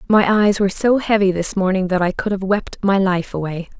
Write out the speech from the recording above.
My eyes were so heavy this morning that I could have wept my life away.